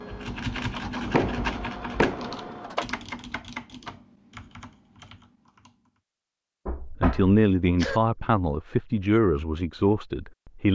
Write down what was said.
Until nearly the entire panel of 50 jurors was exhausted,